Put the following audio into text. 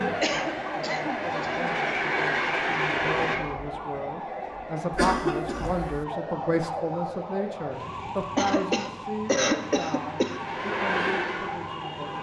As a botanist wonders at the wastefulness of nature, the thousands see